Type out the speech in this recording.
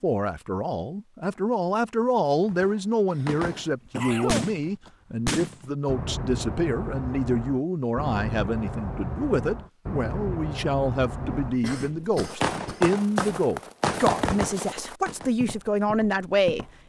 For after all, there is no one here except you and me, and if the notes disappear and neither you nor I have anything to do with it, well, we shall have to believe in the ghost. In the ghost. God, Mrs. S., what's the use of going on in that way?